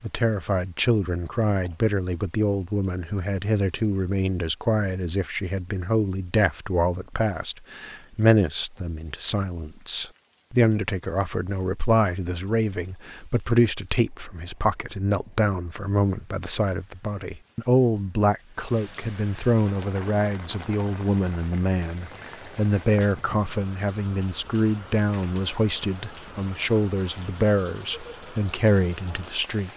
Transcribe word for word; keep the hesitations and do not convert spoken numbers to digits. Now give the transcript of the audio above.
The terrified children cried bitterly, but the old woman, who had hitherto remained as quiet as if she had been wholly deaf to all that passed, menaced them into silence. The undertaker offered no reply to this raving, but produced a tape from his pocket and knelt down for a moment by the side of the body. An old black cloak had been thrown over the rags of the old woman and the man, and the bare coffin, having been screwed down, was hoisted on the shoulders of the bearers and carried into the street.